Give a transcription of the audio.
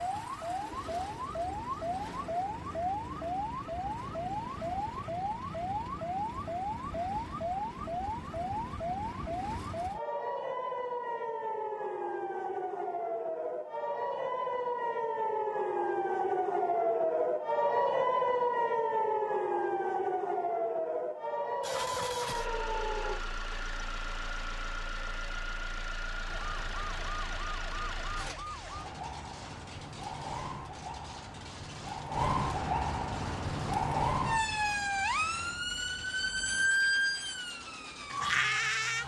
(no speech)